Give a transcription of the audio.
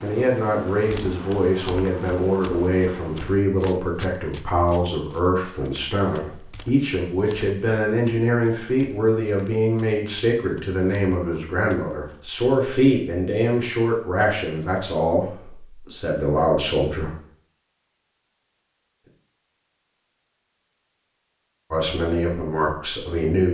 He had not raised his voice when he had been ordered away from 3 little protective piles of earth and stone, each of which had been an engineering feat worthy of being made sacred to the name of his grandmother. "Sore feet and damn short rations, that's all," said the loud soldier. Plus many of the marks of a new